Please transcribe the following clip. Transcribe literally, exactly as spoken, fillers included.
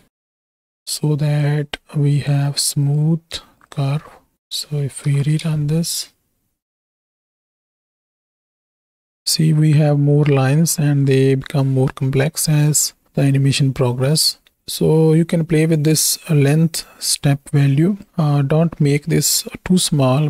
so that we have smooth curve. So if we rerun this, see, we have more lines and they become more complex as the animation progress. So you can play with this length step value. Uh, don't make this too small